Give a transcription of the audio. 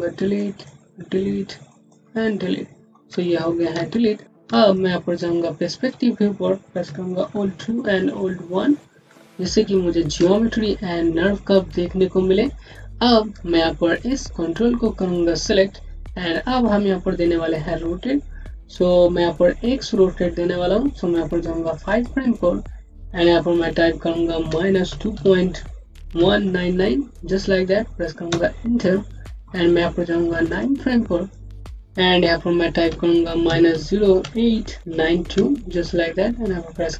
Delete delete and delete. सो ये हो गया है डिलीट। अब मैं यहाँ पर जाऊँगा पर्सपेक्टिव व्यू पर, प्रेस करूँगा Alt 2 एंड Alt 1 जिससे कि मुझे जियोमेट्री एंड नर्व कर्व देखने को मिले। अब मैं यहाँ पर इस कंट्रोल को करूँगा सेलेक्ट एंड अब हम यहाँ पर देने वाले हैं रोटेट। सो मैं यहाँ पर X रोटेट देने वाला हूँ। सो मैं यहाँ पर जाऊँगा 5 फ्रेम पर एंड यहाँ पर मैं टाइप करूँगा -2.199 जस्ट लाइक दैट। प्रेस करूँगा इंटर एंड मैं यहाँ पर जाऊँगा 9 फ्रेम पर एंड यहाँ पर मैं टाइप करूँगा -0892 जस्ट लाइक दैट एंड यहाँ पर प्रेस